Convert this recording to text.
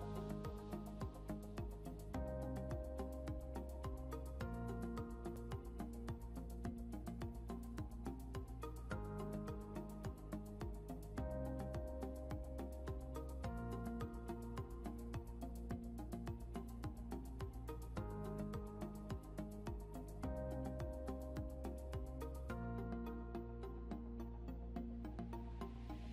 (no speech)